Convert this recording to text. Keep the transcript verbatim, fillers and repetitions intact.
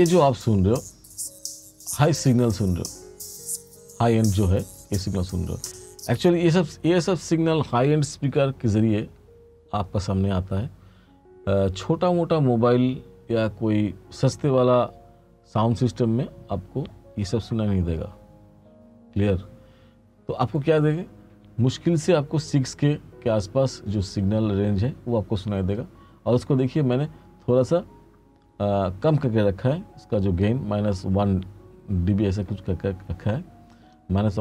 ये जो आप सुन रहे हो हाई सिग्नल सुन रहे हो, हाई एंड जो है ये सिग्नल सुन रहे हो। एक्चुअली ये सब ये सब सिग्नल हाई एंड स्पीकर के ज़रिए आपका सामने आता है। छोटा मोटा मोबाइल या कोई सस्ते वाला साउंड सिस्टम में आपको ये सब सुनाई नहीं देगा। क्लियर? तो आपको क्या देंगे, मुश्किल से आपको सिक्स के के आसपास जो सिग्नल रेंज है वो आपको सुनाई देगा। और उसको देखिए मैंने थोड़ा सा आ, कम करके रखा है, इसका जो gain minus one D B ऐसा कुछ करके रखा है, माइनस